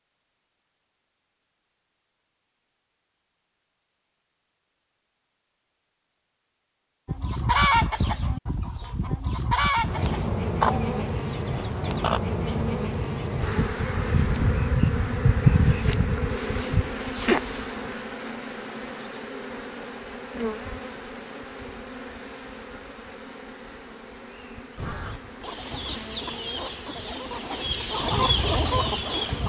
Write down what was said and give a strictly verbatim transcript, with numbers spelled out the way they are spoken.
(no speech)